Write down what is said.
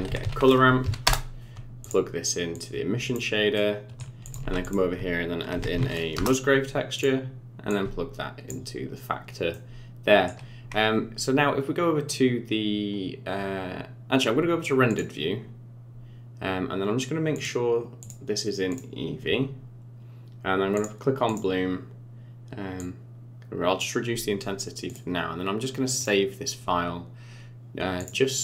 Get a color ramp, plug this into the emission shader, and then come over here and then add in a Musgrave texture, and then plug that into the factor there. So now if we go over to the, actually I'm going to go over to rendered view, and then I'm just going to make sure this is in Eevee, and I'm going to click on bloom. I'll just reduce the intensity for now, and then I'm just going to save this file just